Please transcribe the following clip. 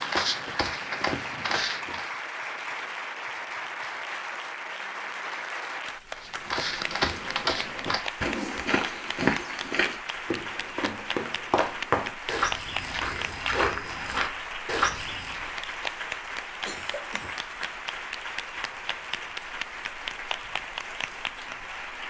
(no speech)